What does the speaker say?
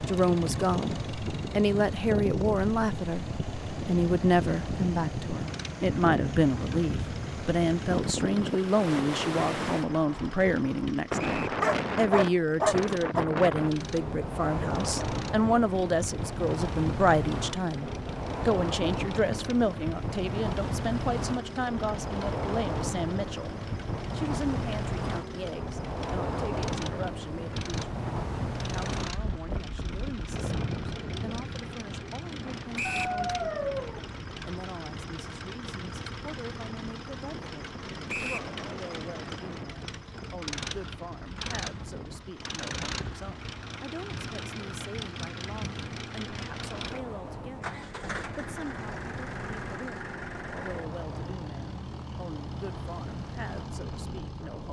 Jerome was gone, and he let Harriet Warren laugh at her, and he would never come back to her. It might have been a relief, but Anne felt strangely lonely as she walked home alone from prayer meeting the next day. Every year or two there had been a wedding in the big brick farmhouse, and one of old Essex girls had been the bride each time. Go and change your dress for milking, Octavia, and don't spend quite so much time gossiping up the lane with Sam Mitchell. She was in the pantry counting eggs, and Octavia's interruption made her lose. Now tomorrow morning I should go to Mrs. Sanders and offer to furnish all the good things for her, and then I'll ask Mrs. Reeves and Mrs. Porter if I may make their bread for them. Only a good farm had, so to speak, no home of its own. I don't expect smooth sailing right along, and perhaps I'll fail altogether. But somehow I don't believe it. Although a well-to-do man, owning a good farm had, so to speak, no home.